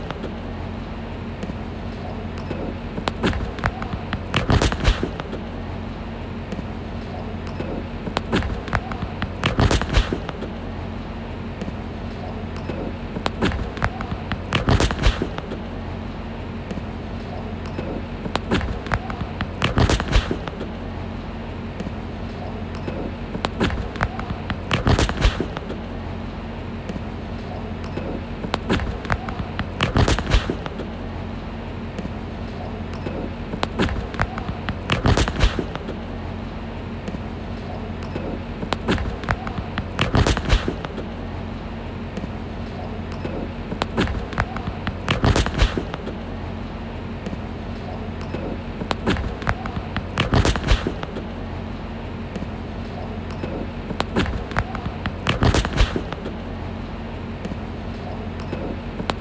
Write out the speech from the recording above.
(no speech)